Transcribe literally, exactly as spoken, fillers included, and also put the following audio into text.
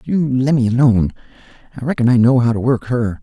You let me alone. I reckon I know how to work her.